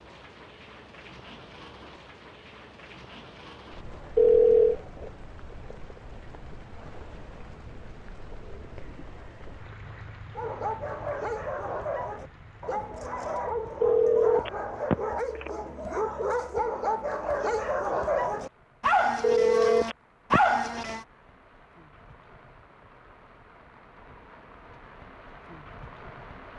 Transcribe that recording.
(no speech)